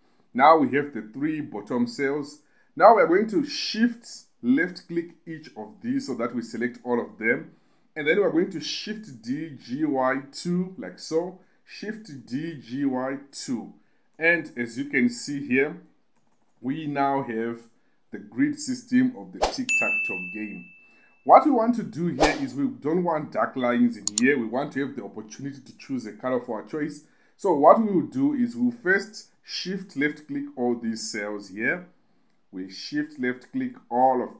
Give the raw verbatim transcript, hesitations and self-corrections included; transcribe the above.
Now we have the three bottom cells. Now we're going to shift left click each of these so that we select all of them. And then we're going to shift D G Y two like so. Shift D G Y two. And as you can see here, we now have the grid system of the tic-tac-toe game. What we want to do here is we don't want dark lines in here. We want to have the opportunity to choose a color for our choice. So what we will do is we'll first shift left click all these cells here. We shift left click all of